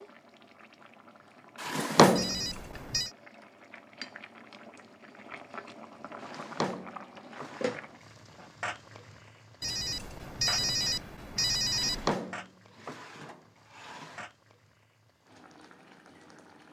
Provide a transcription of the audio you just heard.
(no speech)